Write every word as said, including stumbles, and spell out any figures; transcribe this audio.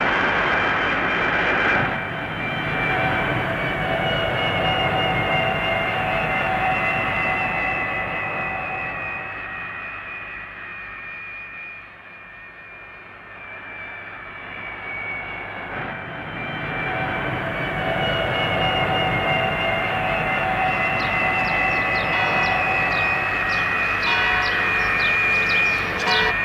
(no speech)